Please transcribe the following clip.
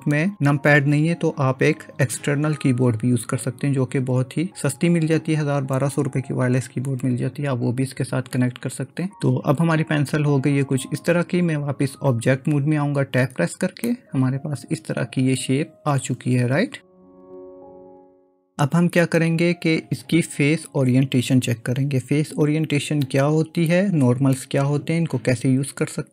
में नमपैड नहीं है तो आप एक एक्सटर्नल कीबोर्ड भी यूज़ कर सकते हैं, जो कि बहुत ही सस्ती मिल जाती है। 1000-1200 रुपये की वायरलेस कीबोर्ड मिल जाती है, आप वो भी इसके साथ कनेक्ट कर सकते हैं। तो अब हमारी पेंसिल हो गई है कुछ इस तरह की। मैं वापस ऑब्जेक्ट मोड में आऊँगा, टैप प्रेस करके हमारे पास इस तरह की ये शेप आ चुकी है, राइट। अब हम क्या करेंगे कि इसकी फेस ओरिएंटेशन चेक करेंगे। फेस ओरिएंटेशन क्या होती है, नॉर्मल्स क्या होते हैं, इनको कैसे यूज़ कर सकते हैं।